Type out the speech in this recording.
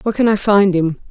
Where can I find him?